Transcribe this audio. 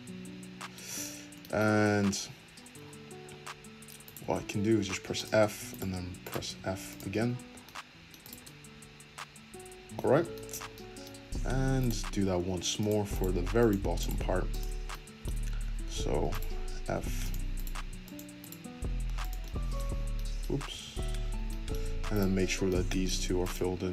And what I can do is just press F and then press F again. All right, and do that once more for the very bottom part. So F, oops, and then make sure that these two are filled in.